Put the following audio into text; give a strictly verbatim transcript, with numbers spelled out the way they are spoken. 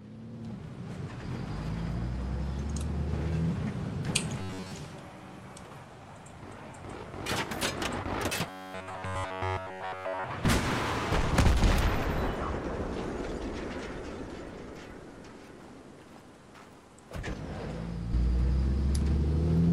(no speech)